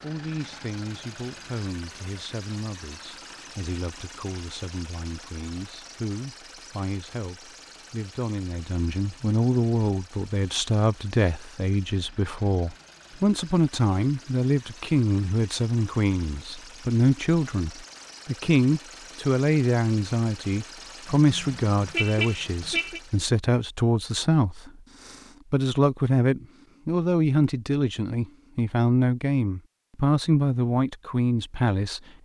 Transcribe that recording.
All these things he brought home to his 7 mothers, as he loved to call the 7 blind queens, who, by his help, lived on in their dungeon when all the world thought they had starved to death ages before. Once upon a time there lived a king who had 7 queens, but no children. The king, to allay their anxiety, promised regard for their wishes and set out towards the south. But as luck would have it, although he hunted diligently, he found no game. Passing by the White Queen's palace,